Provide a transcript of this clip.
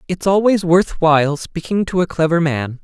It's always worthwhile speaking to a clever man.